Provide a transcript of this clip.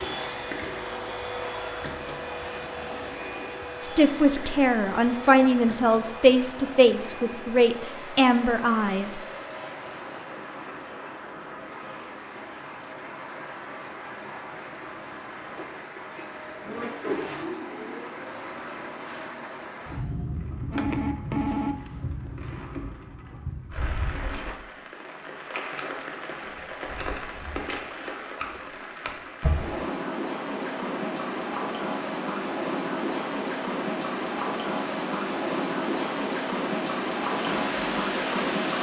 Stiff with terror on finding themselves face to face with great amber eyes.